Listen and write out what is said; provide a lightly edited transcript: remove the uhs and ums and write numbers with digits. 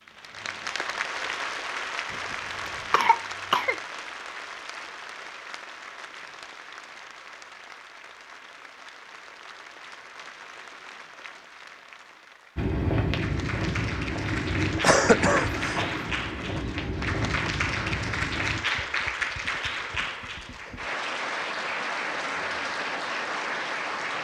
(no speech)